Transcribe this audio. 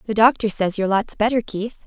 The doctor says you're lots better, Keith.